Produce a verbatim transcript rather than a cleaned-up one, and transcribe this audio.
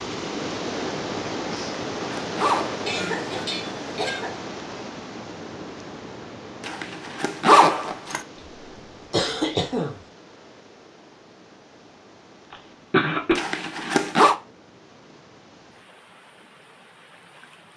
(no speech)